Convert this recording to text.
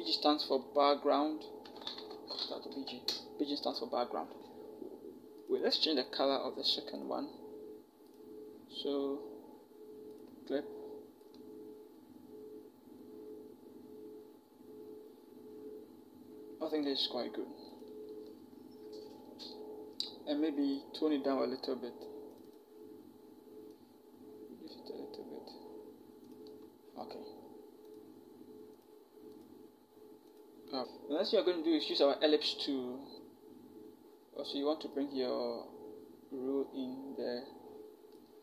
BG stands for background. Start with BG. BG stands for background. Wait, let's change the color of the second one. So clip. I think this is quite good. And maybe tone it down a little bit. Reduce it a little bit. Okay. The next thing you're going to do is use our ellipse tool. Also, you want to bring your rule in there.